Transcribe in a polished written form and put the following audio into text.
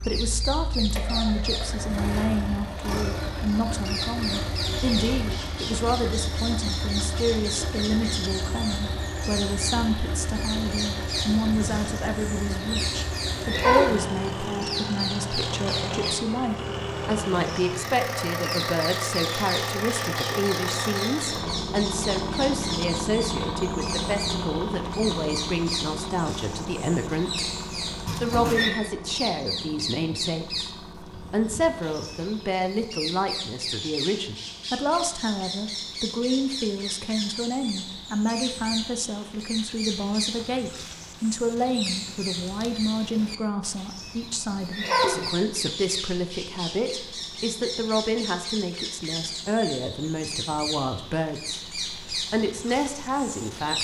But it was startling to find the gypsies in a lane after all, and not on a common. Indeed, it was rather disappointing for a mysterious, illimitable common, where there were sandpits to hide in, and one was out of everybody's reach, had always made part of Maggie's picture of gypsy life. As might be expected of a bird so characteristic of English scenes, and so closely associated with the festival that always brings nostalgia to the emigrant, the robin has its share of these namesakes, and several of them bear little likeness to the original. At last, however, the green fields came to an end, and Maggie found herself looking through the bars of a gate into a lane with a wide margin of grass on each side of it. The consequence of this prolific habit is that the robin has to make its nest earlier than most of our wild birds, and its nest has, in fact,